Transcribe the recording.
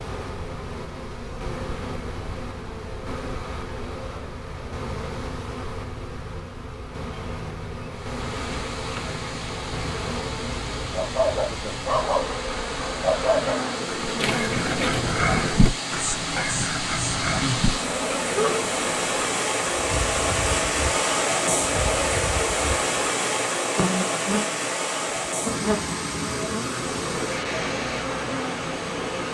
(no speech)